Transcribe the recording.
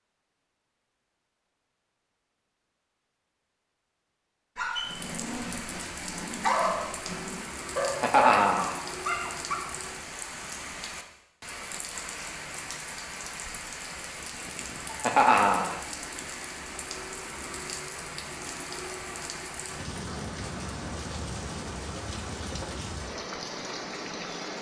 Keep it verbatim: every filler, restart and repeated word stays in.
(no speech)